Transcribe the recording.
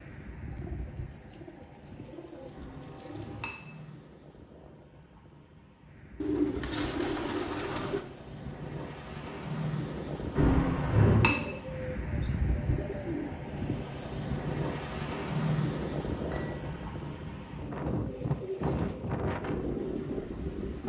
(no speech)